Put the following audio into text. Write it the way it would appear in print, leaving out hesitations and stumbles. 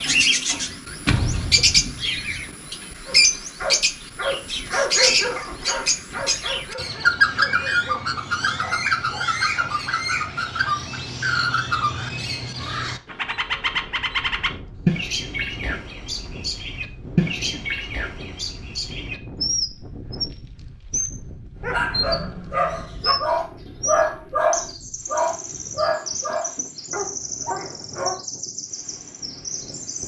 (no speech)